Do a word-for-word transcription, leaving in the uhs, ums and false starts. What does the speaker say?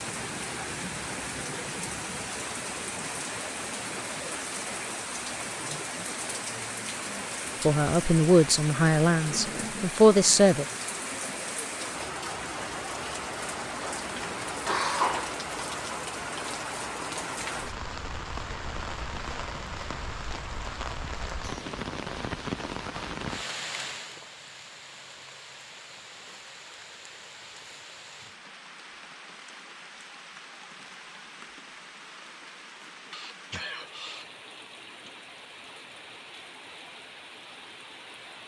For her up in the woods on the higher lands, and for this service.